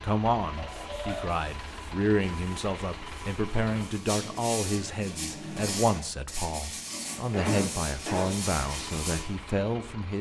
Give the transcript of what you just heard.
"Come on," he cried, rearing himself up and preparing to dart all his heads at once at Paul, on the head by a falling bough, so that he fell from his